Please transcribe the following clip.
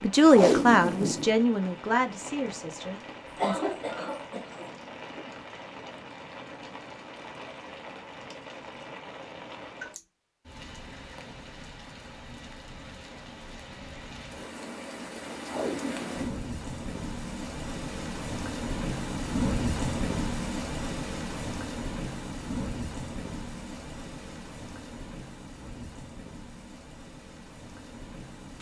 But Julia Cloud was genuinely glad to see her sister.